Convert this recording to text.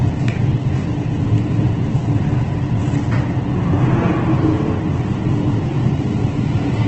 (no speech)